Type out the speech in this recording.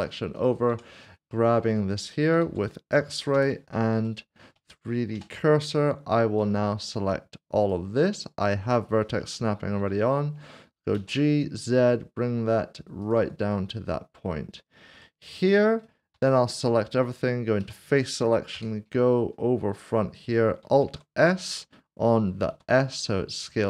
selection over, grabbing this here with X-ray and 3D cursor. I will now select all of this. I have vertex snapping already on. Go G, Z, bring that right down to that point here. Then I'll select everything, go into face selection, go over front here, Alt S on the S so it's scaled